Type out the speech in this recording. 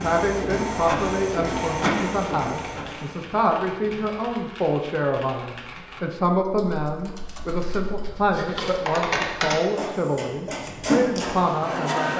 Having been properly escorted to the house, Mrs. Todd received her own full share of honor, and some of the men, with a simple kindness that was the soul of chivalry, greeted Anna and